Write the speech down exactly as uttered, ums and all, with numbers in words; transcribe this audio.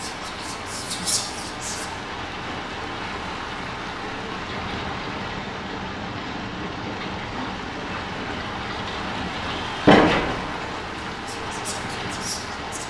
(no speech)